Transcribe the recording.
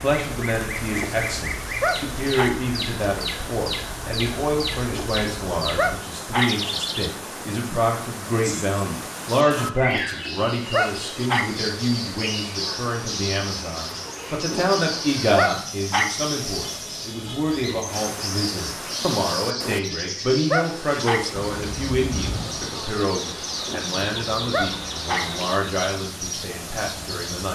Flesh of the man is excellent, superior even to that of pork, and the oil furnished by its lard, which is 3 inches thick, is a product of great value. Large bats of ruddy color skimmed with their huge wings the current of the Amazon. But the town of Iga is of some importance. It was worthy of a halt to visit. Tomorrow at daybreak, Benito, Fragoso, and a few Indians took a pirogue and landed on the beach on a large island which they had passed during the night.